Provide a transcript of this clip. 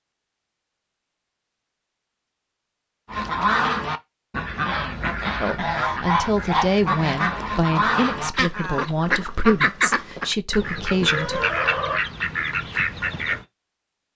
Until the day when, by an inexplicable want of prudence, she took occasion to